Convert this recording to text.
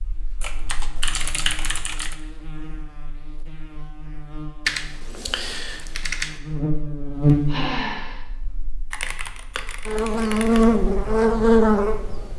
(no speech)